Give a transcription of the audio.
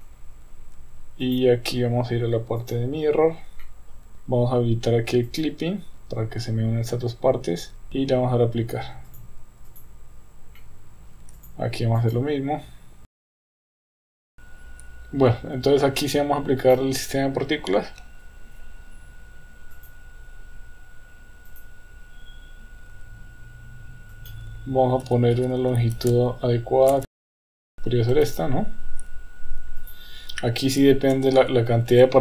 Y aquí vamos a ir a la parte de mirror. Vamos a habilitar aquí el clipping para que se me unan estas dos partes y le vamos a dar a aplicar. Aquí vamos a hacer lo mismo. Bueno, entonces aquí sí vamos a aplicar el sistema de partículas. Vamos a poner una longitud adecuada. Podría ser esta, ¿no? Aquí sí depende la cantidad de partículas